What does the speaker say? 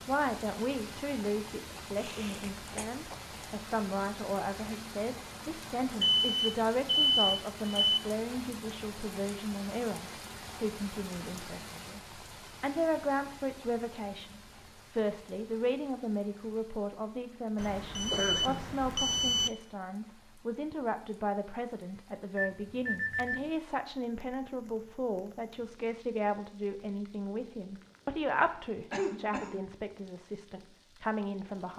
Why don't we too lose its flesh in the inkstand? As some writer or other has said, this sentence is the direct result of the most glaring judicial perversion and error, he continued impressively. And there are grounds for its revocation. Firstly, the reading of the medical report of the examination of Smelkoff's intestines was interrupted by the President at the very beginning, and he is such an impenetrable fool that you'll scarcely be able to do anything with him. What are you up to? Shouted the inspector's assistant, coming in from behind.